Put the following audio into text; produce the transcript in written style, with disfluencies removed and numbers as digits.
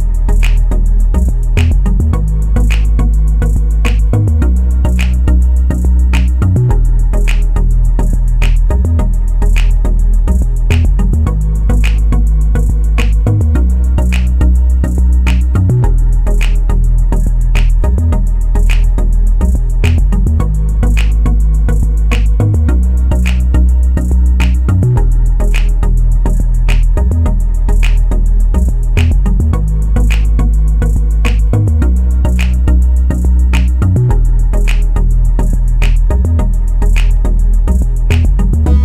(no speech)